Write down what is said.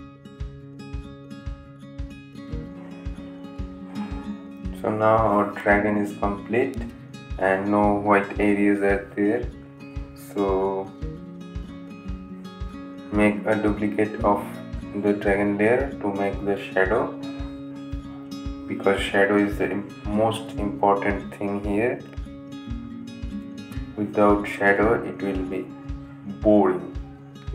So now our dragon is complete and no white areas are there. So make a duplicate of the dragon layer to make the shadow, because shadow is the most important thing here. Without shadow it will be boring.